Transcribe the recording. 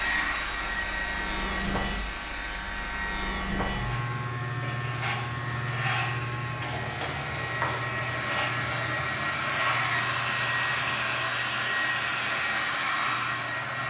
(no speech)